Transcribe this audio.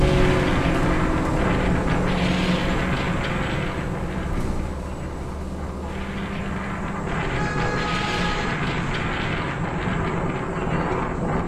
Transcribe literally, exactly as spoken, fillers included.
(no speech)